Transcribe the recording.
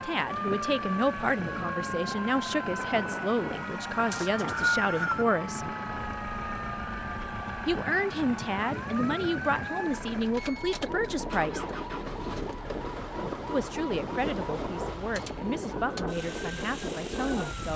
Tad, who had taken no part in the conversation, now shook his head slowly, which caused the others to shout in chorus. "You earned him, Tad, and the money you brought home this evening will complete the purchase price." It was truly a creditable piece of work, and Mrs. Butler made her son happy by telling him so.